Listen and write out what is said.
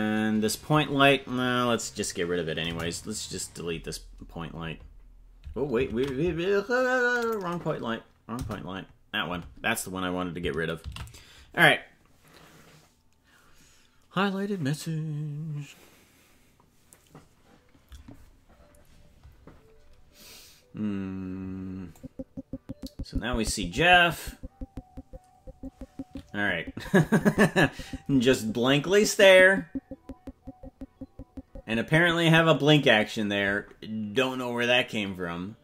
And this point light, no, let's just get rid of it anyways. Let's just delete this point light. Oh, wait, wrong point light. Wrong point light. That one. That's the one I wanted to get rid of. All right. Highlighted message. So now we see Jeff. All right. Just blankly stare. And apparently have a blink action there. Don't know where that came from.